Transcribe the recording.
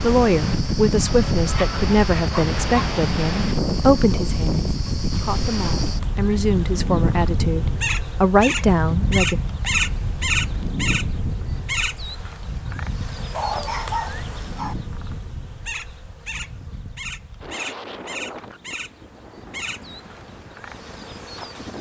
The lawyer, with a swiftness that could never have been expected of him, opened his hands, caught them all, and resumed his former attitude. A right down, regular...